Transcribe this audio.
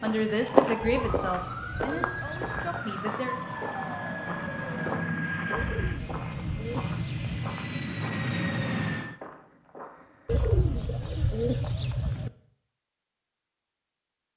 Under this is the grave itself, and it has always struck me that there...